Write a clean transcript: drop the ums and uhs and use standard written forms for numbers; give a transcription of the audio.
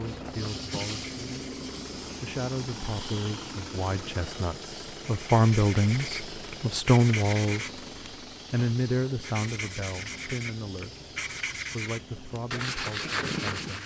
wood field solitude, the shadows of poplars, of wide chestnuts, of farm buildings, of stone walls, and in midair the sound of a bell, thin and alert, was like the throbbing pulse of the sunset.